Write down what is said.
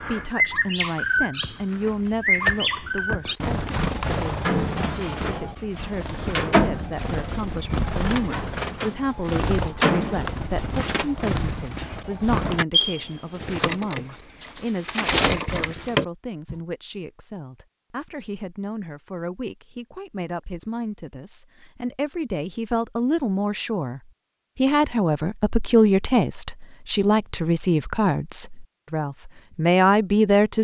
Be touched in the right sense, and you'll never look the worse for it. Mrs. Bennet, if it pleased her to hear it said that her accomplishments were numerous, was happily able to reflect that such complacency was not the indication of a feeble mind, inasmuch as there were several things in which she excelled. After he had known her for a week, he quite made up his mind to this, and every day he felt a little more sure. He had, however, a peculiar taste. She liked to receive cards. Ralph, may I be there to